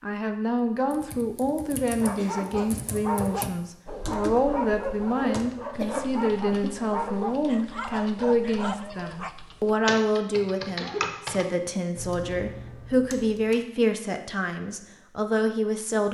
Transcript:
I have now gone through all the remedies against the emotions, or all that the mind, considered in itself alone, can do against them. What I will do with him, said the tin soldier, who could be very fierce at times, although he was seldom